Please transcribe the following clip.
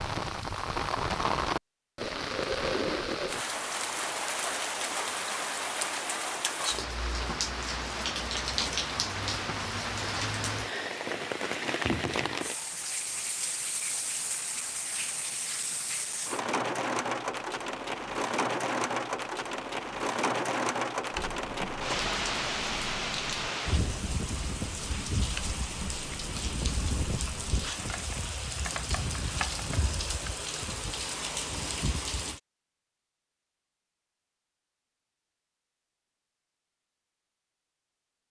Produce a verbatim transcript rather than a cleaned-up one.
(no speech)